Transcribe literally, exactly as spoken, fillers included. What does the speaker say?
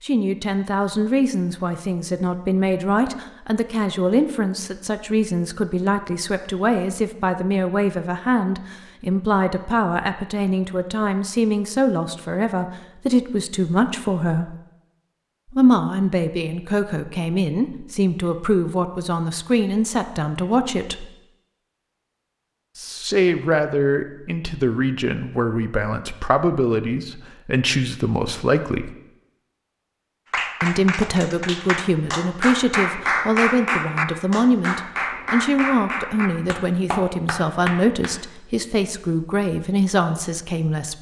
She knew ten thousand reasons why things had not been made right, and the casual inference that such reasons could be lightly swept away as if by the mere wave of a hand implied a power appertaining to a time seeming so lost forever that it was too much for her. Mamma and Baby and Coco came in, seemed to approve what was on the screen, and sat down to watch it. Say rather, into the region where we balance probabilities and choose the most likely. And imperturbably good-humoured and appreciative while they went the round of the monument, and she remarked only that when he thought himself unnoticed, his face grew grave and his answers came less